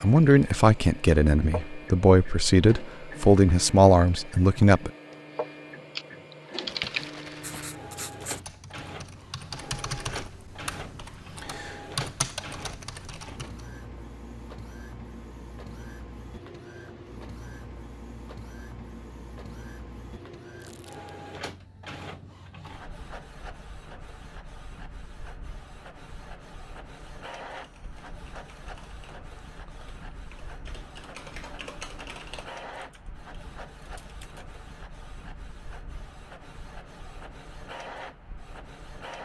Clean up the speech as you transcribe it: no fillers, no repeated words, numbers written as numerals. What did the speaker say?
I'm wondering if I can't get an enemy, the boy proceeded, folding his small arms and looking up.